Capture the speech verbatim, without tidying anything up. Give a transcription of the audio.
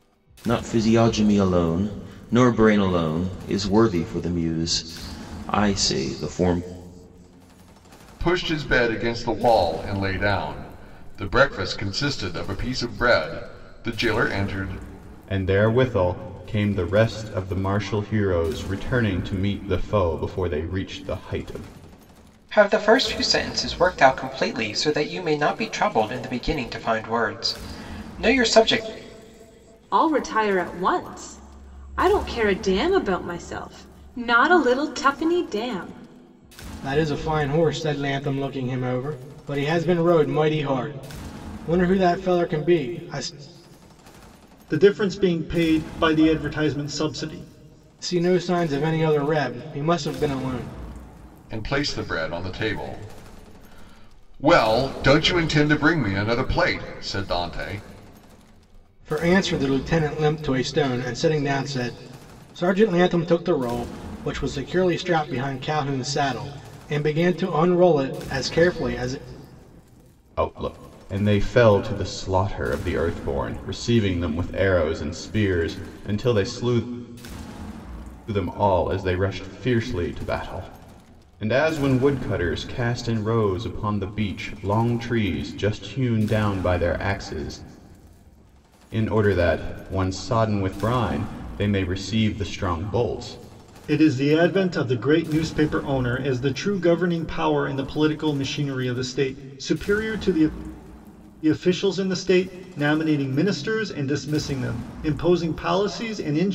Not physiognomy alone, nor brain alone, is worthy for the muse. I say the form pushed his bed against the wall and lay down. The breakfast consisted of a piece of bread. The jailer entered, and therewithal came the rest of the martial heroes, returning to meet the foe before they reached the height of. Have the first few sentences worked out completely so that you may not be troubled in the beginning to find words. Know your subject. I'll retire at once. I don't care a damn about myself. Not a little tuppenny damn. That is a fine horse, said Lantham, looking him over, but he has been rode mighty hard. Wonder who that feller can be. I the difference being paid by the advertisement subsidy. See no signs of any other reb. He must have been alone. And placed the bread on the table. Well, don't you intend to bring me another plate? Said Dante. For answer, the lieutenant limped to a stone and sitting down said, Sergeant Lantham took the roll, which was securely strapped behind Calhoun's saddle, and began to unroll it as carefully as it outlook. And they fell to the slaughter of the Earthborn, receiving them with arrows and spears, until they slew them all as they rushed fiercely to battle. And as when woodcutters cast in rows upon the beach long trees just hewn down by their axes, in order that, once sodden with brine, they may receive the strong bolts. It is the advent of the great newspaper owner as the true governing power in the political machinery of the state, superior to the, the officials in the state, nominating ministers and dismissing them, imposing policies and